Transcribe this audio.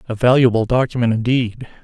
A valuable document indeed.